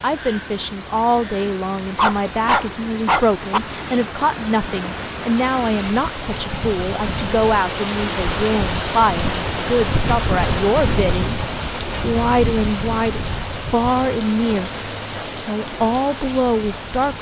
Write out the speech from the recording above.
I've been fishing all day long until my back is nearly broken, and have caught nothing, and now I am not such a fool as to go out and leave a warm fire and a good supper at your bidding. Wider and wider, far and near, till all below is dark